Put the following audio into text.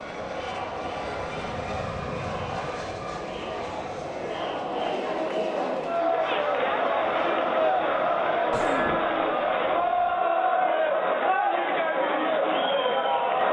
(no speech)